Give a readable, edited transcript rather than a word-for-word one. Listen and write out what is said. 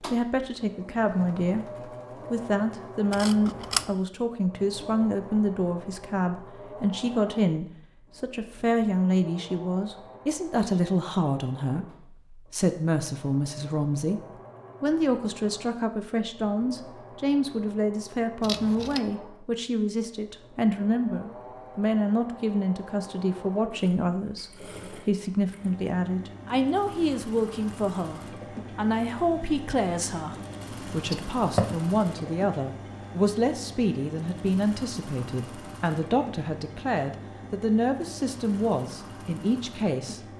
We had better take a cab, my dear. With that, the man I was talking to swung open the door of his cab, and she got in. Such a fair young lady she was. "Isn't that a little hard on her?" said merciful Mrs. Romsey. When the orchestra struck up a fresh dance, James would have led his fair partner away, but she resisted. And remember, men are not given into custody for watching others, he significantly added. "I know he is working for her, and I hope he clears her," which had passed from one to the other, was less speedy than had been anticipated, and the doctor had declared that the nervous system was, in each case,